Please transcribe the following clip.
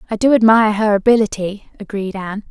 "I do admire her ability," agreed Anne.